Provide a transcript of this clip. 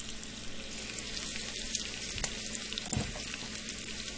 (no speech)